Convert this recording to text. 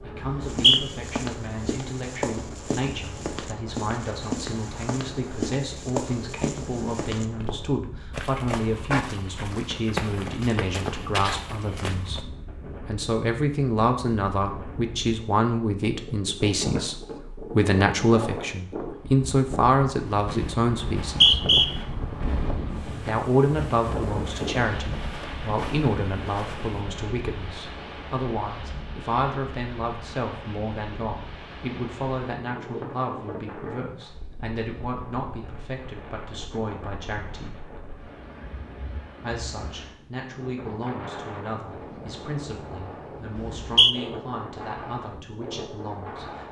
becomes of the imperfection of man's intellectual nature, that his mind does not simultaneously possess all things capable of being understood, but only a few things from which he is moved in a measure to grasp other things. And so everything loves another which is one with it in species, with a natural affection, in so far as it loves its own species. Now ordinate love belongs to charity, while inordinate love belongs to wickedness. Otherwise, if either of them loved self more than God, it would follow that natural love would be perverse, and that it would not be perfected but destroyed by charity. As such, naturally belongs to another is principally the more strongly inclined to that other to which it belongs,